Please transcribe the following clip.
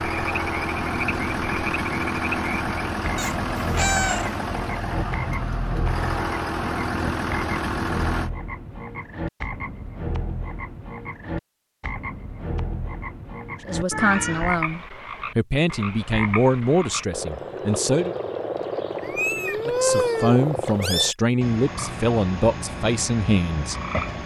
Is Wisconsin alone. Her panting became more and more distressing, and so did licks of foam from her straining lips fell on Dot's face and hands.